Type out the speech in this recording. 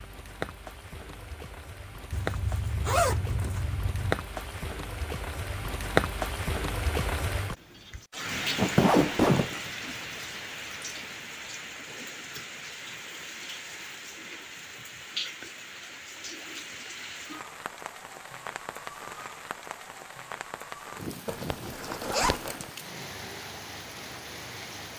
(no speech)